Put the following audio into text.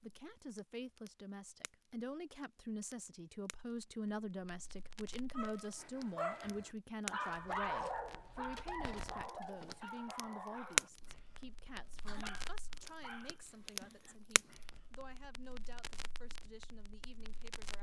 The cat is a faithless domestic, and only kept through necessity to oppose to another domestic, which incommodes us still more, and which we cannot drive away. For we pay no respect to those who, being fond of all beasts, keep cats for amusement. Must try and make something of it, said he, though I have no doubt that the first edition of the evening papers are